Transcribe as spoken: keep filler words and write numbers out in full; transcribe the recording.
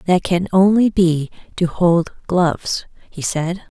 that can only be to hold gloves, he said.